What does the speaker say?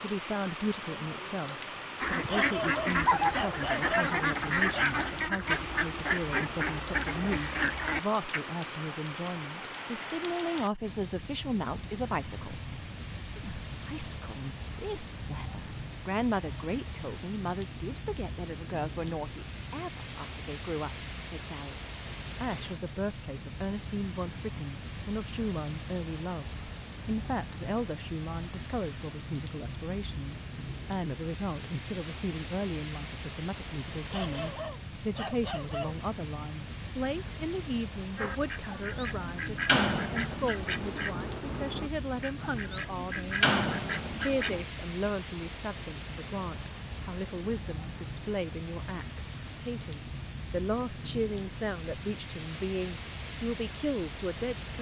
to be found beautiful in itself, but it also is easy to discover that the content and explanations which are calculated to place the hearer in certain receptive moods vastly add to his enjoyment. The signalling officer's official mount is a bicycle. A bicycle in this weather? Grandmother Great told me mothers did forget their little girls were naughty ever after they grew up, said Sally. Ash was the birthplace of Ernestine von Fricken, one of Schumann's early loves. In fact, the elder Schumann discouraged Robert's musical aspirations, and as a result, instead of receiving early in life a systematic musical training, his education was along other lines. Late in the evening, the woodcutter arrived at home and scolded his wife because she had let him hunger all day long. Hear this and learn from the extravagance of the grant how little wisdom was displayed in your acts. Tatus, the last cheering sound that reached him being, "You will be killed to a dead sleep."